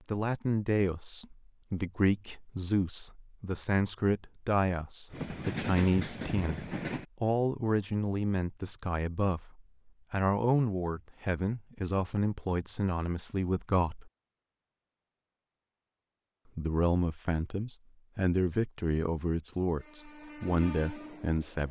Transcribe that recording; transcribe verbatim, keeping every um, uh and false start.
The Latin Deus, the Greek Zeus, the Sanskrit Dayas, the Chinese Tian, all originally meant the sky above, and our own word heaven is often employed synonymously with God. The realm of phantoms and their victory over its lords, one death and seven